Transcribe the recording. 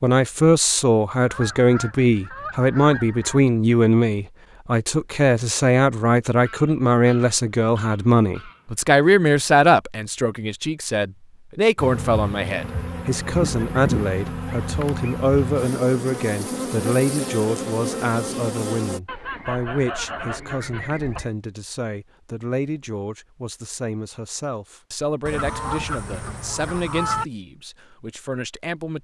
When I first saw how it was going to be, how it might be between you and me, I took care to say outright that I couldn't marry unless a girl had money. But Skrymir sat up and, stroking his cheek, said, "An acorn fell on my head." His cousin Adelaide had told him over and over again that Lady George was as other women, by which his cousin had intended to say that Lady George was the same as herself. The celebrated expedition of the 7 against Thebes, which furnished ample material